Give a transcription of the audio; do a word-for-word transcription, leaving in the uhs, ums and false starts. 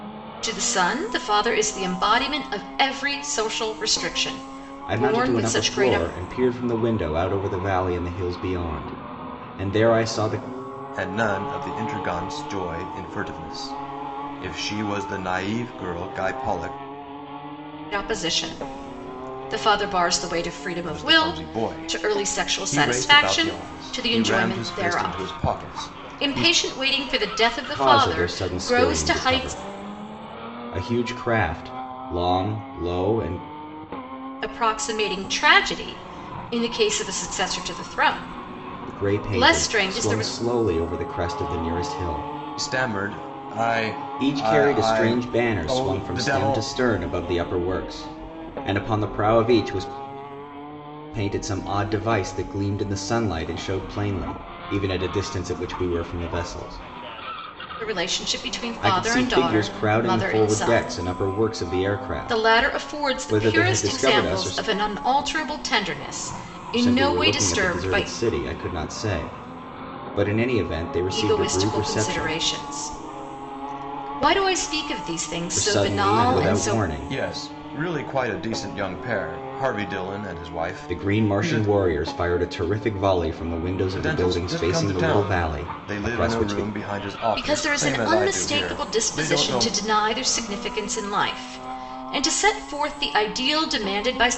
To the son, the father is the embodiment of every social restriction. I mounted to another floor and peered from the window out over the valley and the hills beyond. And there I saw the... Had none of the intrigante's joy in furtiveness. If she was the naive girl Guy Pollock... Opposition. The father bars the way to freedom of will, to early sexual satisfaction, to the enjoyment thereof. Impatient waiting for the death of the father grows to heights... A huge craft, long, low, and... approximating tragedy in the case of a successor to the throne. The gray painting Less strange swung is the... slowly over the crest of the nearest hill. He stammered, I... Each carried I, a strange I, banner oh, swung from stem devil. to stern above the upper works, and upon the prow of each was painted some odd device that gleamed in the sunlight and showed plainly, even at a distance at which we were from the vessels. The relationship between father and daughter, figures crowding the forward decks and upper works of the aircraft. The latter affords the Whether purest examples of an unalterable tenderness, in no way disturbed by city, I could not say. But in any event, they received a brief reception. Why do I speak of these things For so banal and, and so... warning. Yes, really quite a decent young pair, Harvey Dillon and his wife. The Green Martian warriors fired a terrific volley from the windows of the buildings facing the little valley. They live in a room behind his office. Because there is an unmistakable disposition to deny their significance in life, and to set forth the ideal demanded by